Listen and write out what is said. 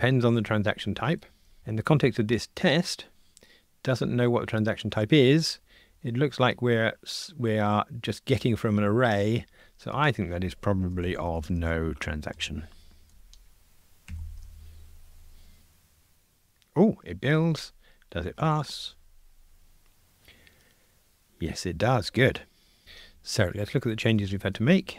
depends on the transaction type. In the context of this test, doesn't know what the transaction type is. It looks like we are just getting from an array, so I think that is probably of no transaction. Oh, it builds. Does it pass? Yes, it does. Good. So let's look at the changes we've had to make.